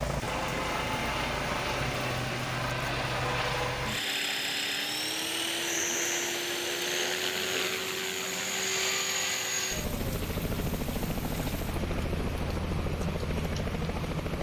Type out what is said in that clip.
(no speech)